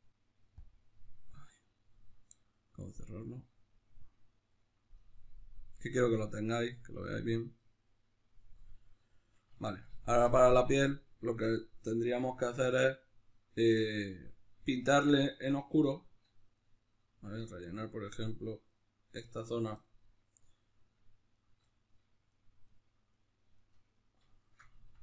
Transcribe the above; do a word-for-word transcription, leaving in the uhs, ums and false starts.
Acabo de cerrarlo. Que quiero que lo tengáis, que lo veáis bien. Vale, ahora para la piel lo que tendríamos que hacer es eh, pintarle en oscuro. Vale, rellenar por ejemplo esta zona